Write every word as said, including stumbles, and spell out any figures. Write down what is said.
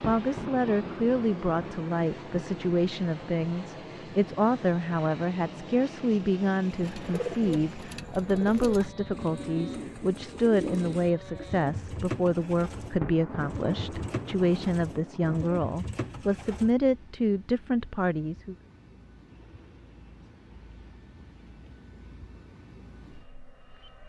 While this letter clearly brought to light the situation of things, its author, however, had scarcely begun to conceive of the numberless difficulties which stood in the way of success before the work could be accomplished. The situation of this young girl was submitted to different parties who